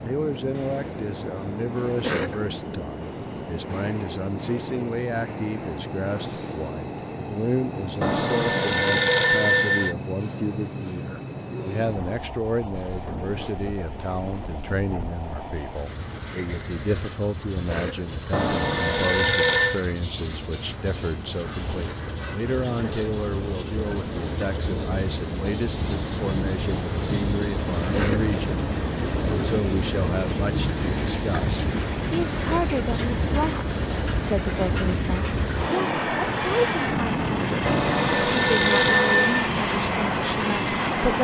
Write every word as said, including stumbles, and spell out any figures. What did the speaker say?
Taylor's intellect is omnivorous and versatile. His mind is unceasingly active, his grasp wide. The balloon is himself and has a capacity of one cubic meter. We have an extraordinary diversity of talent and training in our people. It would be difficult to imagine a council composed of experiences which differed so completely. Later on, Taylor will deal with the effects of ice and latest formation of the scenery of our own region, and so we shall have much to discuss. He's harder than his rocks, said the girl to herself. Yes, a thousand times harder. He did not in the least understand what she meant, but